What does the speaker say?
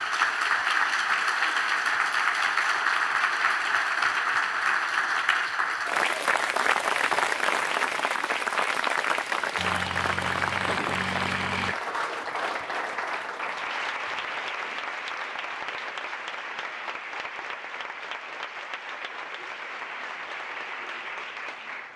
(no speech)